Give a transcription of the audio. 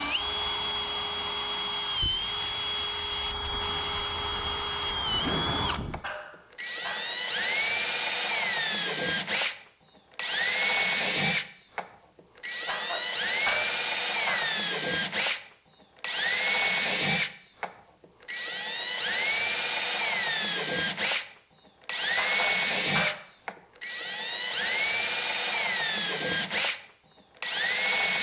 (no speech)